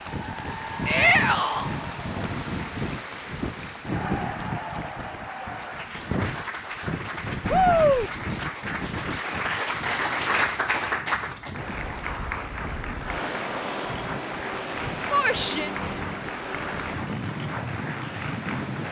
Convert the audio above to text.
Ew! Woo! Bullshit!